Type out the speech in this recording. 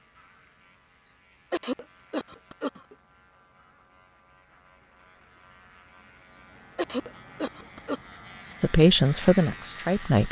The patience for the next Stripe Night.